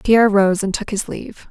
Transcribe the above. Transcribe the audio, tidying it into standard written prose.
Pierre rose and took his leave.